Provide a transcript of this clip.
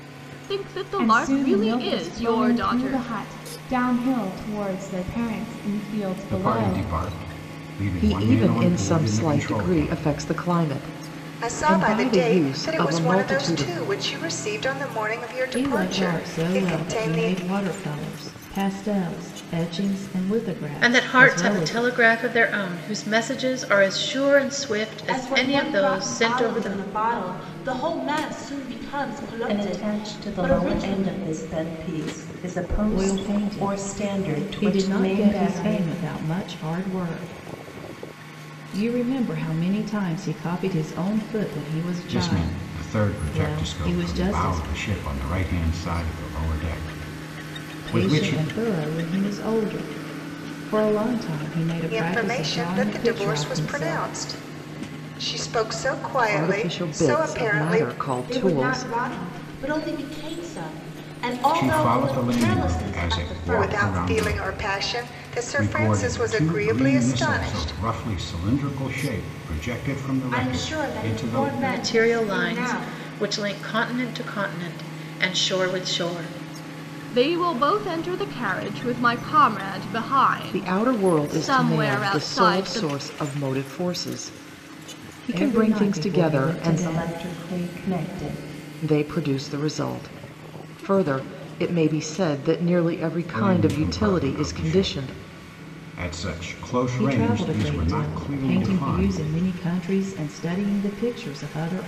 think that the lark really is your daughter. Through the hut, downhill towards their parents in the fields below. He even in some slight degree affects the climate. I saw by the date that it was one of those 2 which you received on the morning of your departure. It contained the watercolors, pastels, etchings, and lithographs. And that hearts have a telegraph of their own, whose messages are as sure and swift as any of those sent over the bottle. The whole mass soon becomes corrupted. And attached to the lower end of this bent piece is a post or standard to which the main battery without much hard work. You remember how many times he copied his own foot when he was a child? This meant the third projectoscope from the bow of the ship on the right-hand side of the lower deck. Patient and thorough when he was older. For a long time he made a practice of drawing that the divorce was pronounced. She spoke so quietly, so apparently it was not rotten, but only became so. And although carelessness as it without feeling or passion, that Sir Francis was agreeagreeably astonished. Roughly cylindrical shape projected from the wreckage into the material lines which link continent to continent and shore with shore. They will both enter the carriage with my comrade behind. The outer world is to man the sole source of motive forces. He can bring things together and electrically connected. They produce the result. Further, it may be said that nearly every kind of utility is conditioned. At such close range, these were not clearly defined. Painting views in many countries and studying the pictures of other